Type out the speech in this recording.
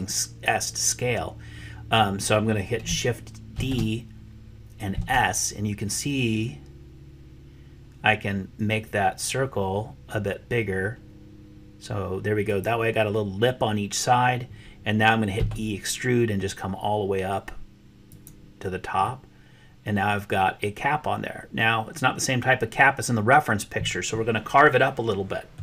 S to scale. So I'm going to hit Shift D and S, and you can see I can make that circle a bit bigger. So there we go. That way I got a little lip on each side, and now I'm going to hit E extrude and just come all the way up to the top. And now I've got a cap on there. Now it's not the same type of cap as in the reference picture, so we're going to carve it up a little bit.